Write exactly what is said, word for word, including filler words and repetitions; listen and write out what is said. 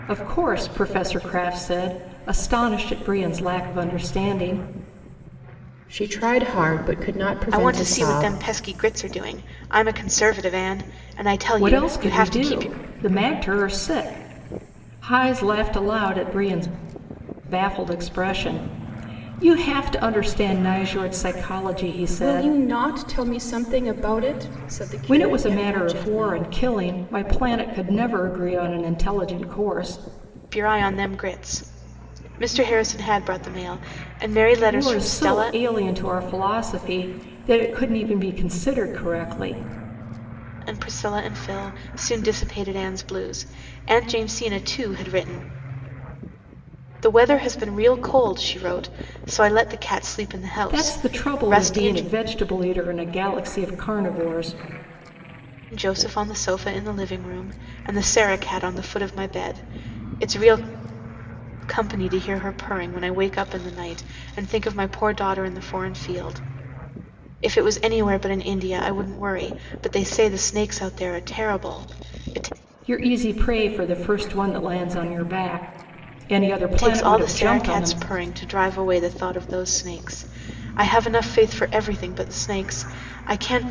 "Of course," Professor Kraft said, astonished at Brienne's lack of understanding. She tried hard, but could not prevent a sob. "I want to see what them pesky grits are doing. I'm a conservative, Anne, and I tell you, what else could you have to keep your... The magter are sick." Hayes laughed aloud at Brienne's baffled expression. "You have to understand Nyjord's psychology," he said. "Will you not tell me something about it?" said the curate. "When it was a matter of war and killing, my planet could never agree on an intelligent course." "Keep your eye on them grits." Mister Harrison had brought the mail, and Mary letters from Stella. "You are so alien to our philosophy that it couldn't even be considered correctly." And Priscilla and Phil soon dissipated Anne's blues. Aunt Jamesina, too, had written. "The weather has been real cold," she wrote, "so I let the cat sleep in the house." That's the trouble with being a vegetable eater in a galaxy of carnivores. "Joseph on the sofa in the living room, and the Sarah cat on the foot of my bed. It's real company to hear her purring when I wake up in the night and think of my poor daughter in the foreign field. If it was anywhere but in India, I wouldn't worry, but they say the snakes out there are terrible. It You're easy prey for the first one that lands on your back. Any other planet takes all the Sarah cat's purring to drive away the thought of those snakes. I have enough faith for everything but the snakes. I can't